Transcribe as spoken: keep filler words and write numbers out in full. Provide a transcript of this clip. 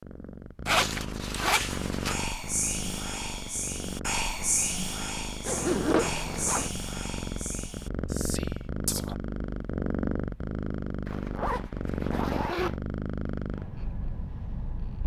(no speech)